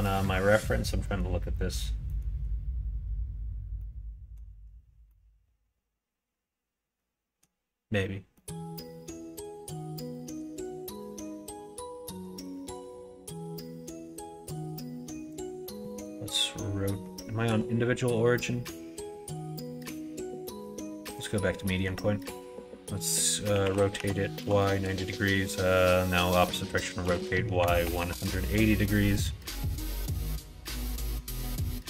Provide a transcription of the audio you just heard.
on my reference. I'm trying to look at this. Maybe. Let's am I on individual origin? Let's go back to median point. Let's rotate it Y 90 degrees. Now opposite direction, rotate Y 180 degrees.